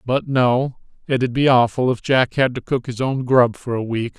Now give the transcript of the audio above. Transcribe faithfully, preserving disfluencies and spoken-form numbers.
But no, it'd be awful if Jack had to cook his own grub for a week.